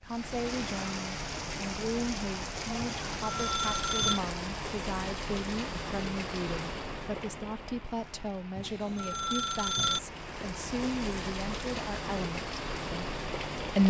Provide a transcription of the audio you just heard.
Conseil rejoined, and gluing his huge copper-capsuled mind, his eyes gave me a friendly greeting. But this lofty plateau measured only a few fathoms, and soon we re-entered our element.